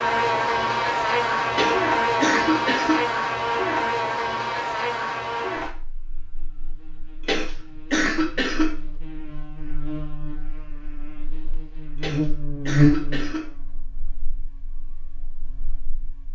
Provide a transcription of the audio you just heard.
(no speech)